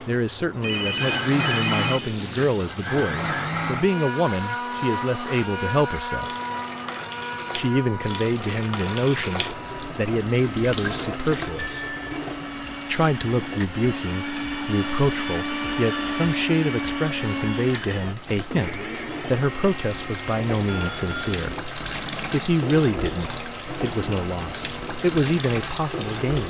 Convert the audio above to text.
There is certainly as much reason in my helping the girl as the boy, but being a woman, she is less able to help herself. She even conveyed to him the notion that he had made the others superfluous. He tried to look rebuking, reproachful, yet some shade of expression conveyed to him a hint that her protest was by no means sincere. If he really didn't, it was no loss. It was even a possible gain.